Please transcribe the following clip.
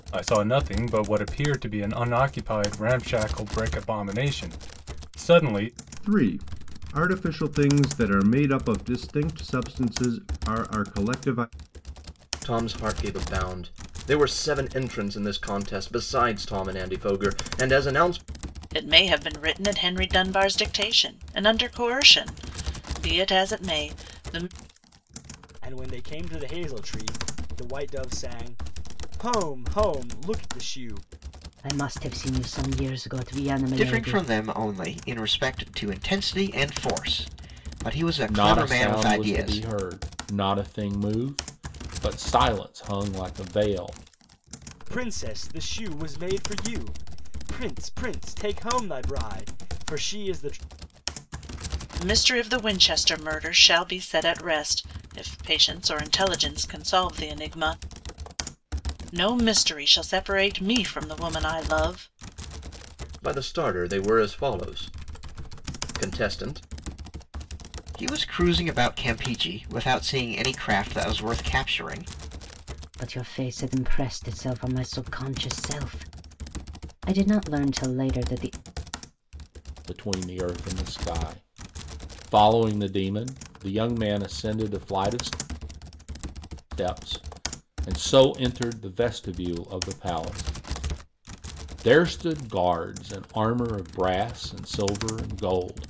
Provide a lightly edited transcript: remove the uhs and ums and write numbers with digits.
I saw nothing but what appeared to be an unoccupied, ramshackle brick abomination. Suddenly... 3. Artificial things that are made up of distinct substances are our collective... Tom's heart gave a bound. There were 7 entrants in this contest besides Tom and Andy Foger, and as announced... It may have been written at Henry Dunbar's dictation, and under coercion. Be it as it may, And when they came to the hazel tree, the white dove sang, "Home, home, look at the shoe." I must have seen you some years ago at Vienna. Differing from them only in respect to intensity and force. But he was a clever man with ideas. Not a sound was to be heard, not a thing moved, but silence hung like a veil. "Princess, the shoe was made for you. Prince, prince, take home thy bride, for she is the mystery of the Winchester murder shall be set at rest, if patience or intelligence can solve the enigma. No mystery shall separate me from the woman I love." By the starter, they were as follows. Contestant. He was cruising about Campeche without seeing any craft that was worth capturing. But your face had impressed itself on my subconscious self. I did not learn till later that between the earth and the sky. Following the demon, the young man ascended a flight of steps, and so entered the vestibule of the palace. There stood guards in armor of brass and silver and gold.